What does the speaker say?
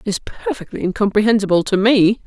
is perfectly incomprehensible to me.